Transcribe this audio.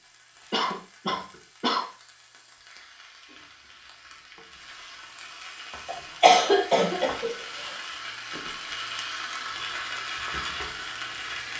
(no speech)